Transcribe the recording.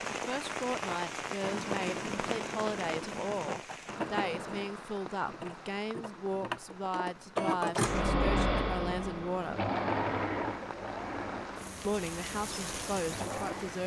The first fortnight Gers made complete holidays of all, days being filled up with games, walks, rides, drives, and excursions by lands and water. Morning the house was closed and quite deserted.